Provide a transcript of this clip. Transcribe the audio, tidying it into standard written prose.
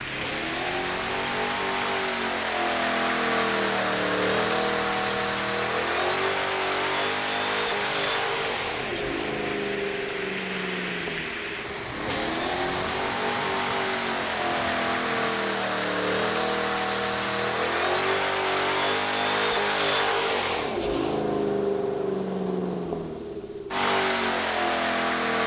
(no speech)